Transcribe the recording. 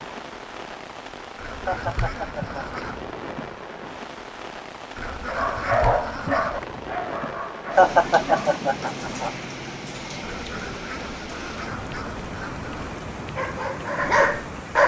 (no speech)